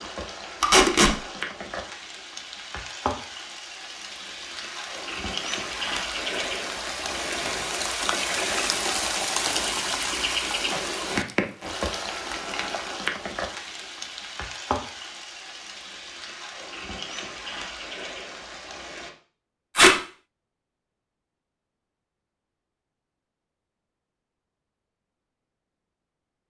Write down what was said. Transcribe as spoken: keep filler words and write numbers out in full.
(no speech)